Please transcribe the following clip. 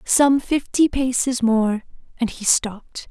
Some 50 paces more, and he stopped.